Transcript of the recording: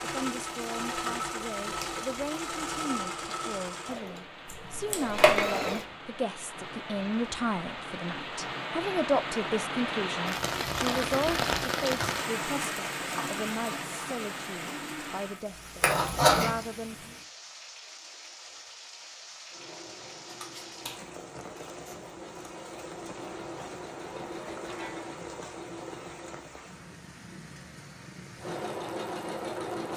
thunderstorm passed away, but the rain continued to fall heavily. Soon after 11, the guests at the inn retired for the night. Having adopted this conclusion, she resolved to face the prospect of a night's solitude by the deathbed, rather than...